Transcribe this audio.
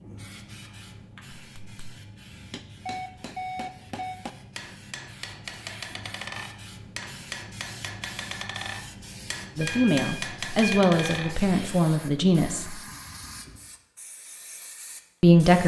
The female, as well as of the parent form of the genus. Being decorated